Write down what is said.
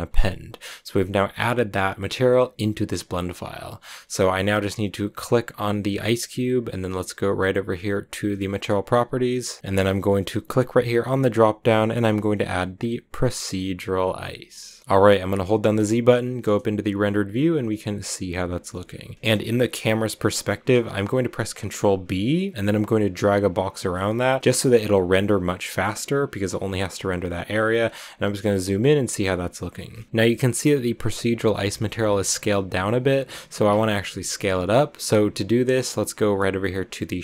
append. So we've now added that material into this blend file. So I now just need to click on the ice cube, and then let's go right over here to the material properties. And then I'm going to click right here on the drop down, and I'm going to add the procedural ice. All right, I'm going to hold down the Z button, go up into the rendered view, and we can see how that's looking. And in the camera's perspective, I'm going to press Ctrl B, and then I'm going to drag a box around that just so that it'll render much faster because it only has to render that area. And I'm just going to zoom in and see how that's looking. Now you can see that the procedural ice material is scaled down a bit, so I want to actually scale it up. So to do this, let's go right over here to the